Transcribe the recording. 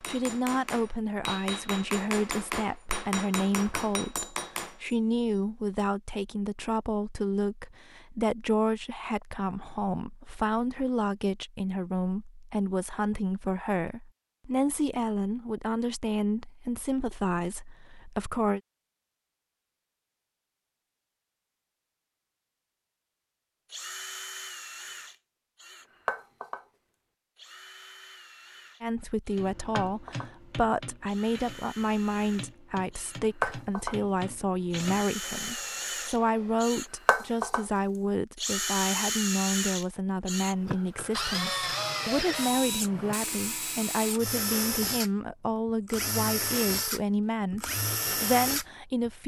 She did not open her eyes when she heard a step and her name called. She knew, without taking the trouble to look, that George had come home, found her luggage in her room, and was hunting for her. Nancy Ellen would understand and sympathize, of course. With you at all, but I made up my mind I'd stick until I saw you marry him. So I wrote just as I would if I hadn't known there was another man in existence. I would have married him gladly, and I would have been to him all a good wife is to any man. Then, in a few